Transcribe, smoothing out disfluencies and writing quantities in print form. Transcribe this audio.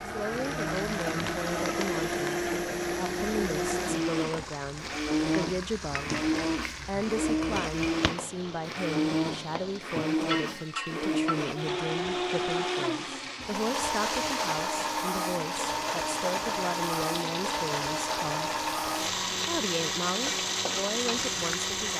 Slowly the old man pointed at the mountain, out from the mists of the lower ground, the ridge above, and as he climbed, unseen by him, the shadowy form floated from tree to tree in the dim, dripping forest. The horse stopped at the house, and the voice, that stirred the blood in the young man's veins, called, "Howdy, Aunt Molly." The boy went at once with his